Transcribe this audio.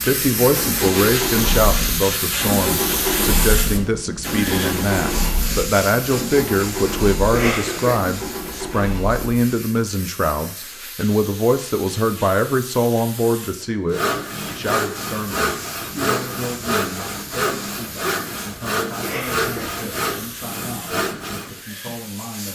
50 voices were raised in shouts above the storm, suggesting this expedient en masse, but that agile figure, which we have already described, sprang lightly into the mizzen shrouds, and with a voice that was heard by every soul on board the Seawitch, shouted sternly,